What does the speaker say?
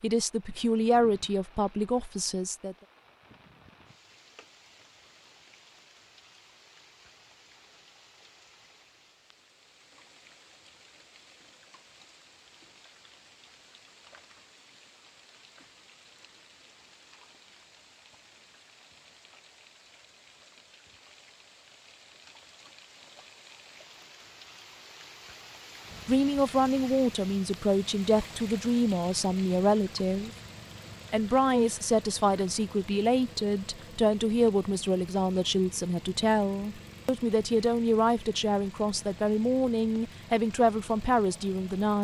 It is the peculiarity of public offices that dreaming of running water means approaching death to the dreamer or some near relative. And Bryce, satisfied and secretly elated, turned to hear what Mr. Alexander Chilson had to tell. He told me that he had only arrived at Charing Cross that very morning, having travelled from Paris during the night.